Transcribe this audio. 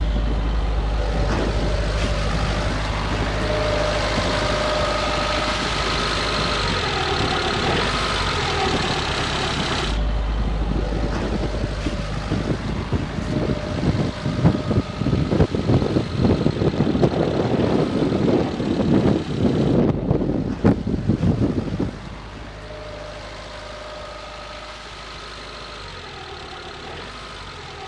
(no speech)